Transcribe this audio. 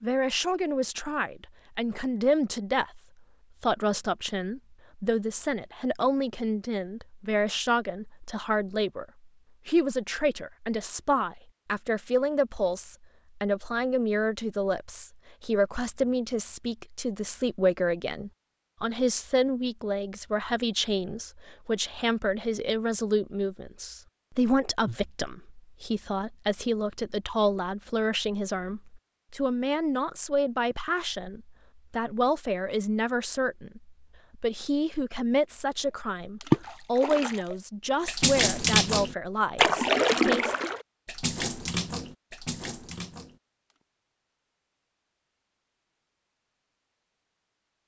Vereshchagin was tried and condemned to death, thought Rostopchín, though the Senate had only condemned Vereshchagin to hard labor. He was a traitor and a spy. After feeling the pulse and applying a mirror to the lips, he requested me to speak to the sleep-waker again. On his thin, weak legs were heavy chains, which hampered his irresolute movements. "They want a victim," he thought as he looked at the tall lad flourishing his arm. To a man not swayed by passion, that welfare is never certain. But he who commits such a crime always knows just where that welfare lies.